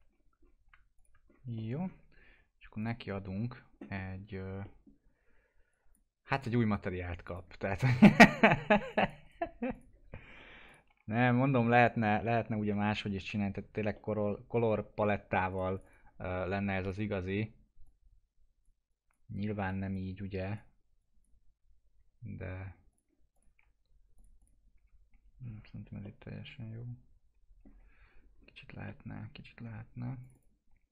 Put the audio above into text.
Jó. És akkor neki adunk egy... hát egy új materiált kap. Tehát... nem, mondom, lehetne ugye máshogy is csinálni, tehát tényleg color palettával lenne ez az igazi. Nyilván nem így, ugye? De... szerintem ez itt teljesen jó. Kicsit lehetne.